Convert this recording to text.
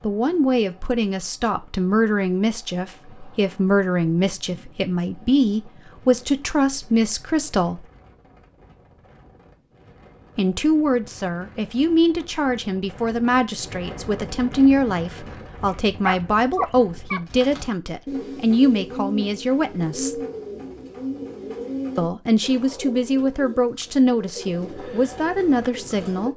The one way of putting a stop to murdering mischief if murdering mischief it might be was to trust Miss Cristel. "In 2 words, sir, if you mean to charge him before the magistrates with attempting your life, I'll take my Bible oath he did attempt it, and you may call me as your witness." And she was too busy with her brooch to notice Hugh. Was that another signal?